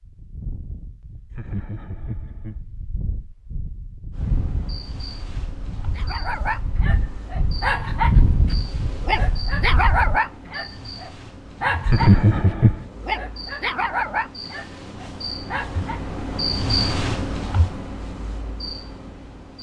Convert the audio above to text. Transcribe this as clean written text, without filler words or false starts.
(no speech)